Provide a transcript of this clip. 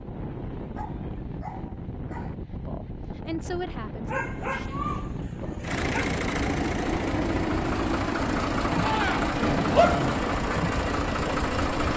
And so it happens that